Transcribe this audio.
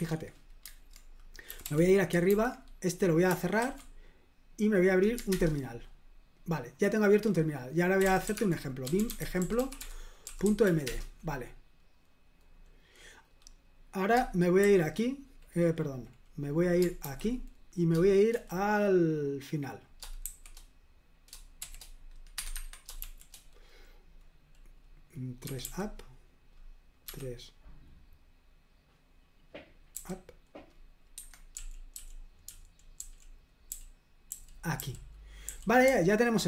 Fíjate. Me voy a ir aquí arriba, este lo voy a cerrar y me voy a abrir un terminal. Vale, ya tengo abierto un terminal. Y ahora voy a hacerte un ejemplo. Vim ejemplo.md. Vale. Ahora me voy a ir aquí. Me voy a ir aquí y me voy a ir al final. Tres up. Aquí. Vale, ya tenemos